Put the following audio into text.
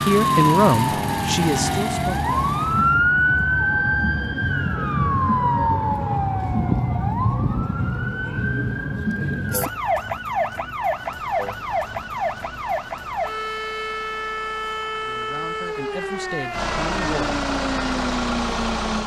Here, in Rome, she is still spoken of. Around her in every stage of the world.